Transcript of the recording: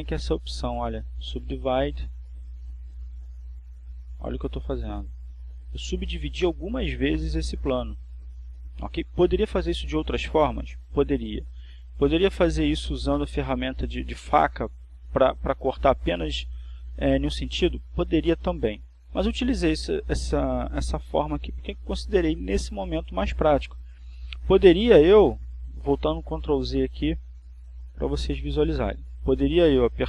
que essa opção, olha, subdivide. Olha o que eu estou fazendo. Eu subdividi algumas vezes esse plano. Okay? Poderia fazer isso de outras formas? Poderia. Poderia fazer isso usando a ferramenta de faca para cortar apenas em um sentido? Poderia também. Mas eu utilizei essa forma aqui porque considerei nesse momento mais prático. Poderia eu, voltando no Ctrl Z aqui, para vocês visualizarem. Poderia eu apertar